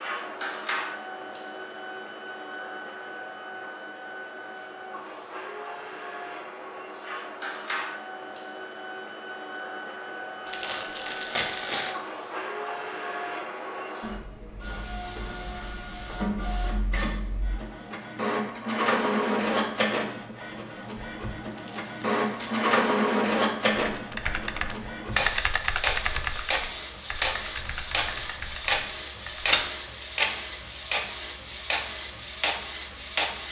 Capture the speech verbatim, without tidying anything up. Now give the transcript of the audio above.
(no speech)